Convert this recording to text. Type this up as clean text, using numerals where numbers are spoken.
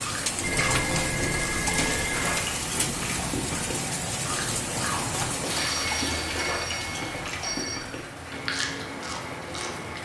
(no speech)